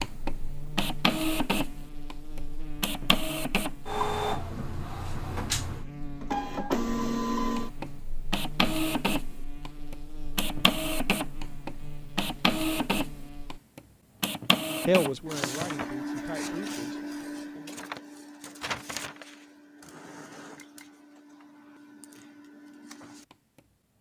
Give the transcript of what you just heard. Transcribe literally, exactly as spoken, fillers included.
Hill was wearing running boots and tight breeches.